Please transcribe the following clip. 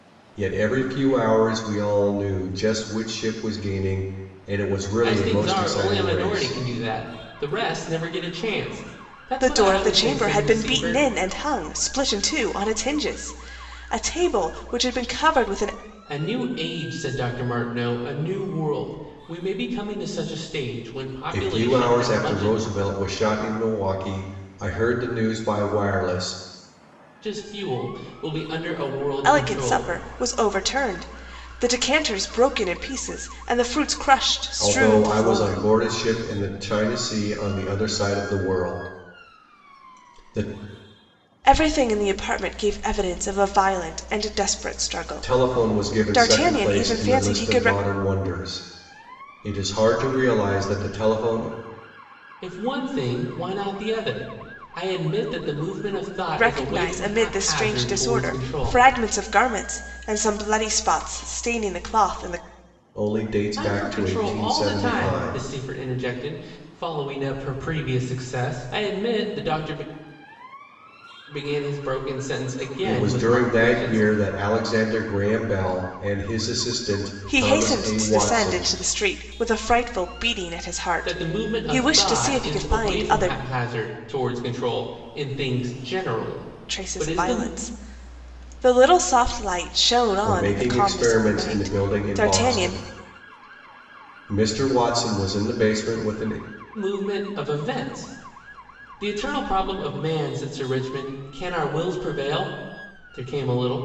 Yet every few hours we all knew just which ship was gaining, and it was really the most exciting race. Only a minority can do that. The rest never get a chance. The door of the chamber had been beaten in and hung, split in two, on its hinges. A table, which had been covered with A new age, said Dr. Martineau, a new world. We may be coming to such a stage when population... A few hours after Roosevelt was shot in Milwaukee, I heard the news by wireless. Just fuel will be under a world elegant supper was overturned, the decanters broken in pieces, and the fruits crushed, strewn. Although I was on board a ship in the China Sea on the other side of the world. Everything in the apartment gave evidence of a violent and desperate struggle. Telephone was given second place in the list of modern wonders. It is hard to realize that the telephone... If one thing, why not the other? I admit that the movement of thought recognize amid this strange disorder fragments of garments and some bloody spots staining the cloth and the... Only dates back to 1875. Miss Seifert interjected, following up her previous success. I admit the doctor began his broken sentence again. It was during that year that Alexander Graham Bell and his assistant He hastened to descend into the street with a frightful beating at his heart. He wished to see if he could find other hazard towards control in things generally. Traces of violence. The little soft light shone on in the calmness of the night. D'Artagnan. Mr. Watson was in the basement with an movement of events. The eternal problem of man, said Sir Richmond. Can our wills prevail? There came a little